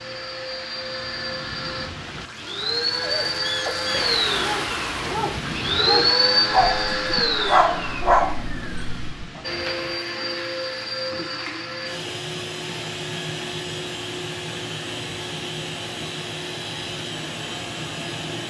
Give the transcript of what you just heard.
(no speech)